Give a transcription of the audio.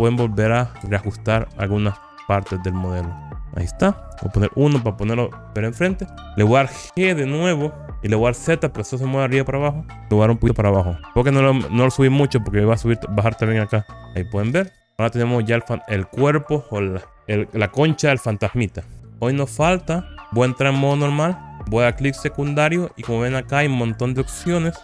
pueden volver a reajustar algunas partes del modelo. Ahí está. Voy a poner 1 para ponerlo ver enfrente. Le voy a dar G de nuevo y le voy a dar Z, pero eso se mueve arriba para abajo. Le voy a dar un poquito para abajo. Porque no lo subí mucho porque va a bajar también acá. Ahí pueden ver. Ahora tenemos ya el cuerpo o la concha del fantasmita. Hoy nos falta. Voy a entrar en modo normal. Voy a clic secundario y como ven acá hay un montón de opciones.